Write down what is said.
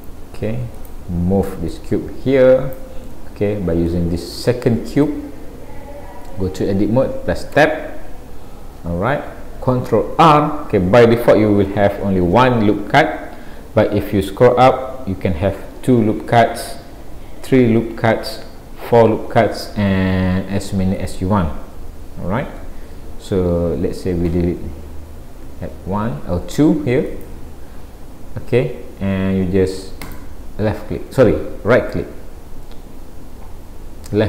Okay, move this cube here. Okay, by using this second cube, go to edit mode, press tab. Alright, Control R. Okay, by default you will have only one loop cut, but if you scroll up, you can have 2 loop cuts, 3 loop cuts, 4 loop cuts, and as many as you want. Alright, so let's say we did it at 1 or 2 here. Okay, and you just right click,